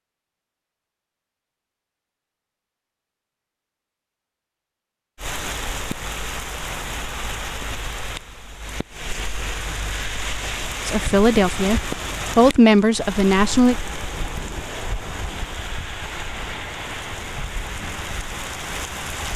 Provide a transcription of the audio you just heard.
Of Philadelphia, both members of the National